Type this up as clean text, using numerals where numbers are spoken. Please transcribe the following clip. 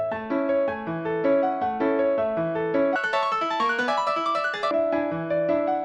(no speech)